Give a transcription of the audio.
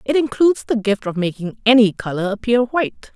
It includes the gift of making any color appear white.